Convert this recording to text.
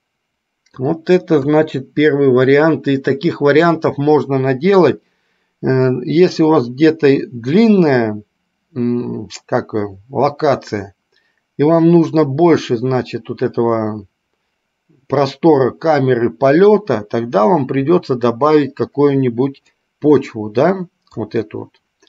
Вот это, значит, первый вариант. И таких вариантов можно наделать. Если у вас где-то длинная локация, и вам нужно больше, значит, вот этого простора камеры полета, тогда вам придется добавить какую-нибудь почву, да, вот эту вот.